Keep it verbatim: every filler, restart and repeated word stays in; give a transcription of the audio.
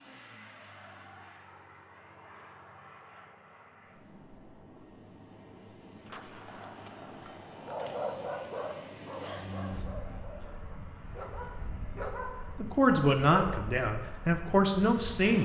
The cords will not come down, and of course no stain